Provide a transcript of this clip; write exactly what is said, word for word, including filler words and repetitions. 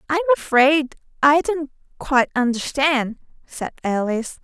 I'm afraid I don't quite understand, said Alice.